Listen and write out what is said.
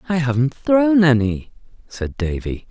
"I haven't thrown any," said Davy.